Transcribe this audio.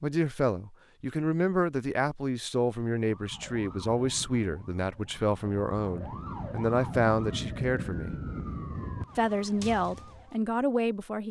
My dear fellow, you can remember that the apple you stole from your neighbor's tree was always sweeter than that which fell from your own, and then I found that she cared for me. Feathers and yelled, and got away before he